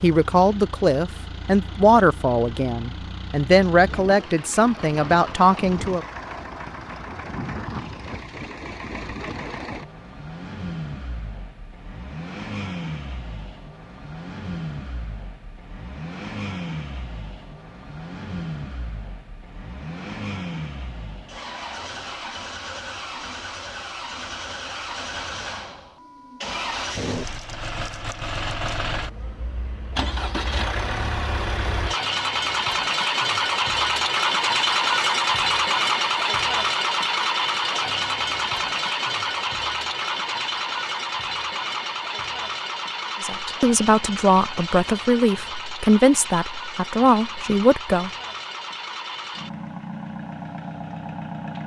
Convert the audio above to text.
He recalled the cliff and waterfall again, and then recollected something about talking to a... He was about to draw a breath of relief, convinced that, after all, she would go.